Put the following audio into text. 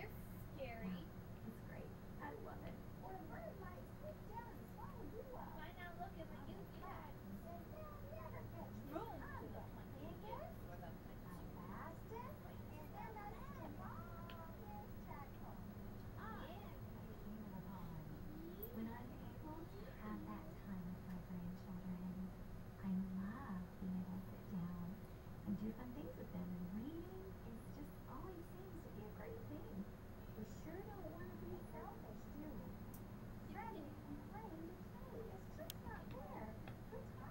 It's scary. It's great. I love it. Or a bird might swoop down and swallow you up. Why not look at when you catch? They'll never catch me. I'm the biggest, the fastest, and the longest tadpole. When I'm able to have that time with my grandchildren, I love being able to sit down and do fun things with them, and reading is just always seems to be a great thing. We sure don't want to be selfish, do we? Freddy complained today. It's just not fair.